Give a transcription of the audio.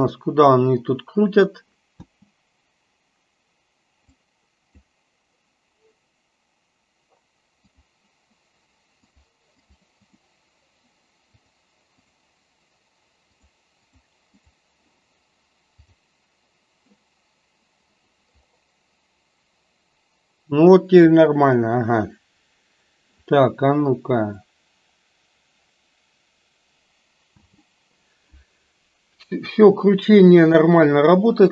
Куда они тут крутят? Ну вот теперь нормально, ага. Так, а ну-ка. Все, кручение нормально работает.